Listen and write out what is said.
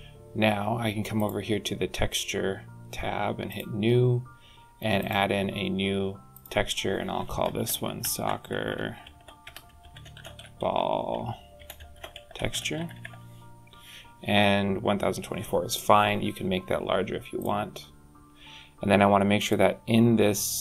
Now I can come over here to the texture tab and hit new and add in a new texture, and I'll call this one soccer ball texture. And 1024 is fine. You can make that larger if you want. And then I want to make sure that in this